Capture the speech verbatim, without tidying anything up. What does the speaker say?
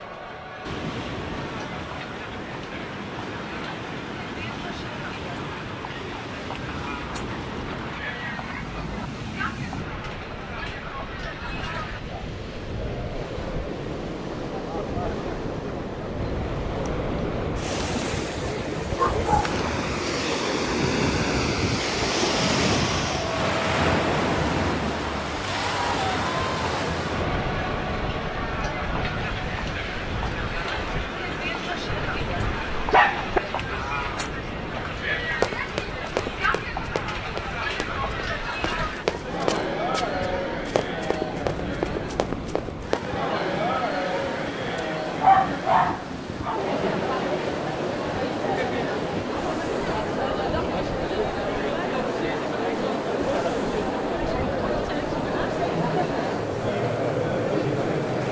(no speech)